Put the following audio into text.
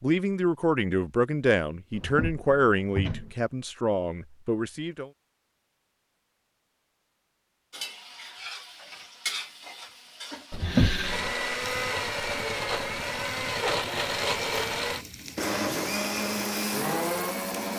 Believing the recording to have broken down, he turned inquiringly to Captain Strong, but received only...